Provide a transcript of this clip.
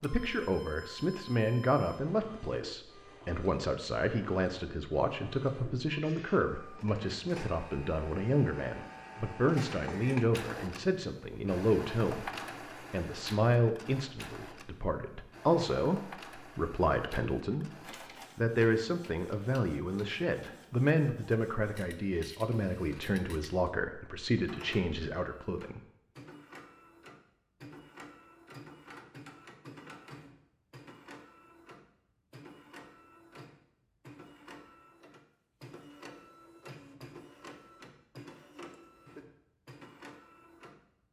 The picture over, Smith's man got up and left the place, and once outside he glanced at his watch and took up a position on the curb, much as Smith had often done when a younger man. But Bernstein leaned over and said something in a low tone, and the smile instantly departed. "Also," replied Pendleton, "that there is something of value in the shed." The man with the democratic ideas automatically turned to his locker and proceeded to change his outer clothing.